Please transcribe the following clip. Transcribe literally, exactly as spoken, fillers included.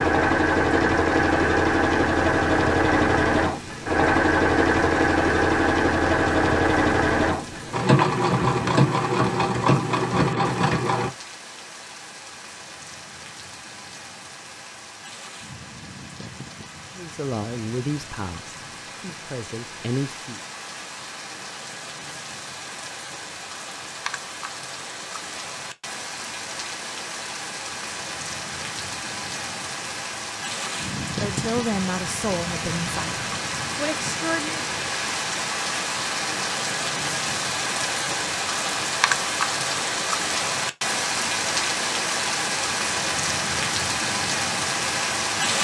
The law in Libby's past, his present, and his future. Until then, not a soul had been inside. What extraordinary...